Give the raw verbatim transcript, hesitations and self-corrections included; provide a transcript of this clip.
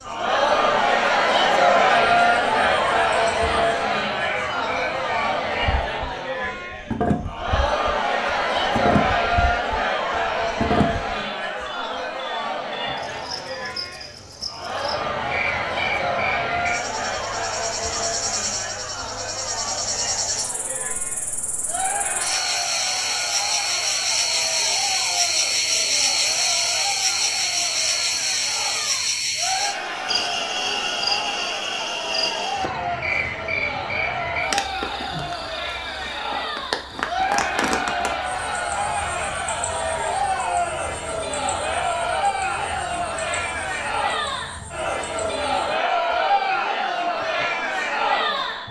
(no speech)